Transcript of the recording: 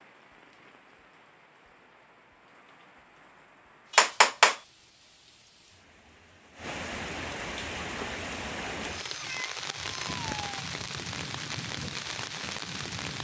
(no speech)